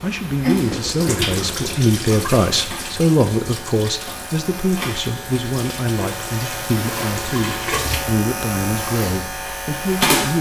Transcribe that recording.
I should be willing to sell the place at any fair price, so long, of course, as the purchaser was one I liked and whom I too knew at Diana's grave, and who